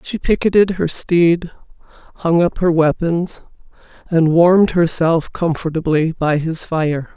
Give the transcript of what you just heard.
She picketed her steed, hung up her weapons, and warmed herself comfortably by his fire.